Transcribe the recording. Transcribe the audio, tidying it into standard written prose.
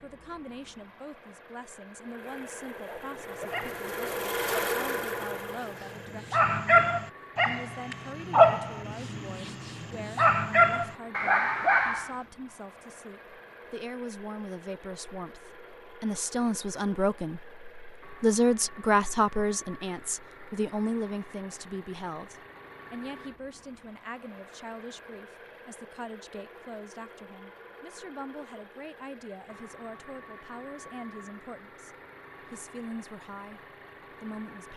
For the combination of both these blessings and the one simple process of picking bushes, all were bowed low by the direction of the moon, and was then hurried away to a large ward, where, on a rough hard bed, he sobbed himself to sleep. The air was warm with a vaporous warmth, and the stillness was unbroken. Lizards, grasshoppers, and ants were the only living things to be beheld. And yet he burst into an agony of childish grief as the cottage gate closed after him. Mr. Bumble had a great idea of his oratorical powers and his importance. His feelings were high. The moment was